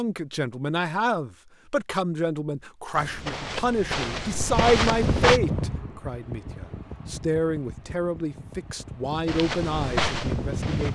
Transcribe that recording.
Gentlemen, I have. But come, gentlemen, crush me, punish me, decide my fate, cried Mitya, staring with terribly fixed, wide-open eyes at the investigator.